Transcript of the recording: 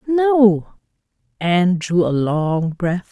No. Anne drew a long breath.